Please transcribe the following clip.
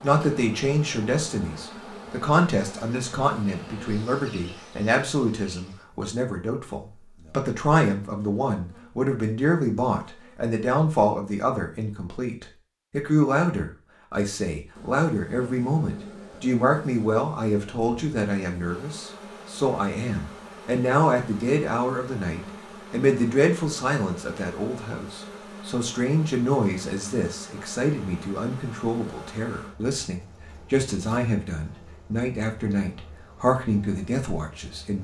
Not that they changed their destinies. The contest on this continent between liberty and absolutism was never doubtful. But the triumph of the one would have been dearly bought, and the downfall of the other incomplete. It grew louder, I say, louder every moment. Do you mark me well? I have told you that I am nervous. So I am. And now at the dead hour of the night, amid the dreadful silence of that old house, so strange a noise as this excited me to uncontrollable terror. Listening, just as I have done, night after night, hearkening to the death watches in